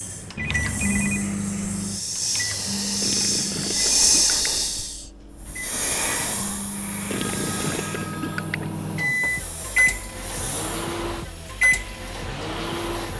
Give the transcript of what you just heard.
(no speech)